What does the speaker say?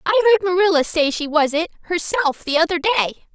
I heard Marilla say she was it herself the other day.